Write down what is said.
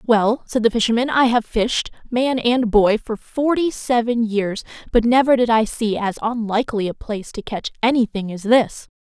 "Well," said the fisherman, "I have fished, man and boy, for 47 years, but never did I see as unlikely a place to catch anything as this."